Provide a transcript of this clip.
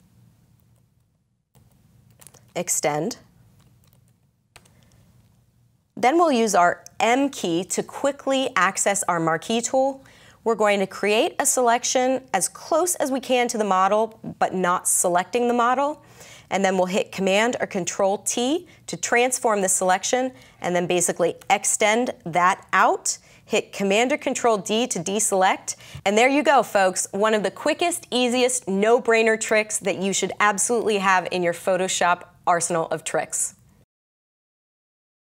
extend. Then we'll use our M key to quickly access our marquee tool. We're going to create a selection as close as we can to the model, but not selecting the model. And then we'll hit Command or Control T to transform the selection, and then basically extend that out. Hit Command or Control D to deselect. And there you go, folks. One of the quickest, easiest, no-brainer tricks that you should absolutely have in your Photoshop arsenal of tricks.